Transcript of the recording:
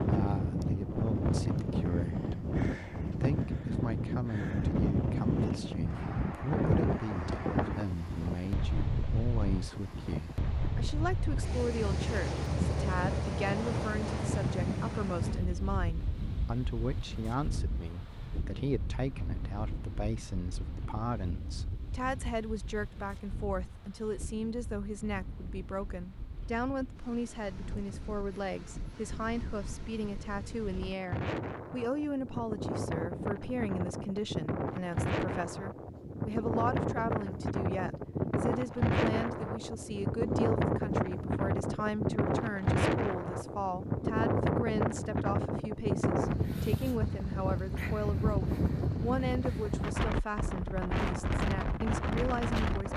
the city cure. Think if my coming to you comforts you, what would it be to have him who made you always with you? I should like to explore the old church, said Tad, again referring to the subject uppermost in his mind. Unto which he answered me that he had taken it out of the basins of the pardons. Tad's head was jerked back and forth until it seemed as though his neck would be broken. Down went the pony's head between his forward legs, his hind hoofs beating a tattoo in the air. We owe you an apology, sir, for appearing in this condition, announced the professor. We have a lot of traveling to do yet, as it has been planned that we shall see a good deal of the country before it is time to return to school this fall. Tad, with a grin, stepped off a few paces, taking with him, however, the coil of rope, one end of which was still fastened around the beast's neck. Realizing the boy's